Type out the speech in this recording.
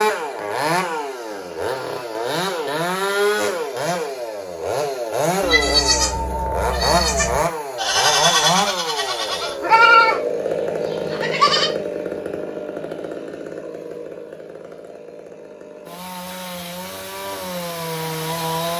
(no speech)